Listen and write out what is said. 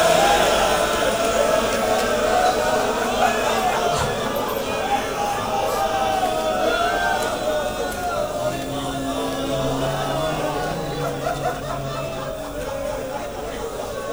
(no speech)